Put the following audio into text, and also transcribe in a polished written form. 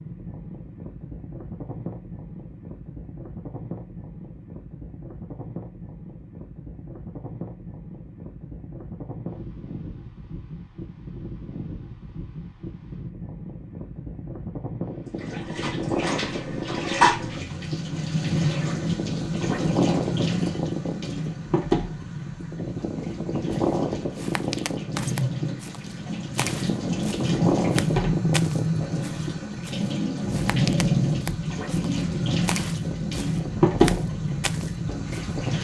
(no speech)